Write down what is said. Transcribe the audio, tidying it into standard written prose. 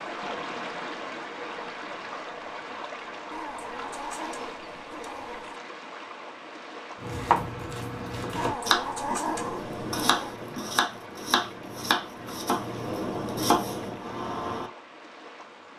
(no speech)